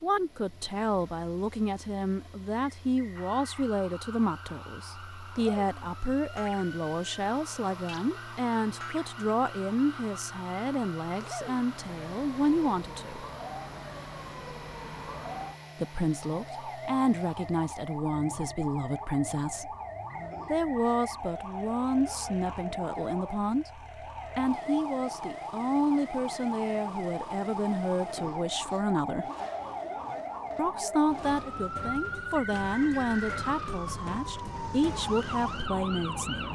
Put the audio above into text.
One could tell by looking at him that he was related to the mud turtles. He had upper and lower shells like them, and could draw in his head and legs and tail when he wanted to. The prince looked and recognized at once his beloved princess. There was but one snapping turtle in the pond, and he was the only person there who had ever been heard to wish for another. Frogs thought that a good thing, for then, when the tadpoles hatched, each would have playmates near.